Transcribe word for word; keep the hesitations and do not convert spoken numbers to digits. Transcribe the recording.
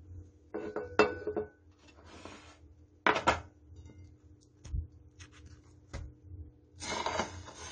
(no speech)